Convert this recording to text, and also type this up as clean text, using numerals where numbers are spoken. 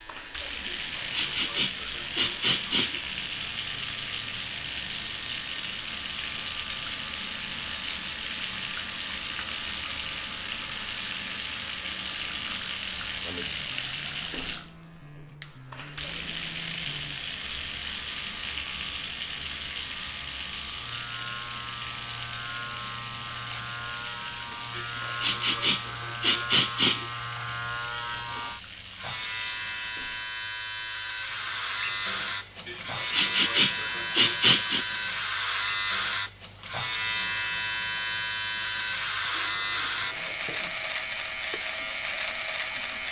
(no speech)